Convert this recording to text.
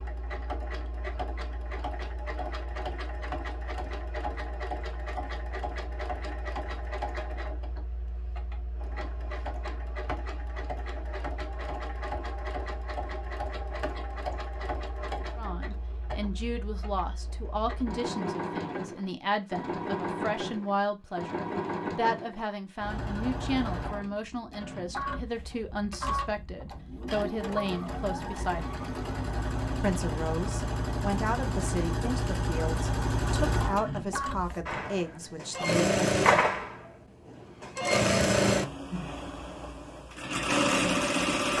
And Jude was lost to all conditions of things in the advent of a fresh and wild pleasure, that of having found a new channel for emotional interest hitherto unsuspected, though it had lain close beside him. Prince arose, went out of the city into the fields, took out of his pocket the eggs which the maid had.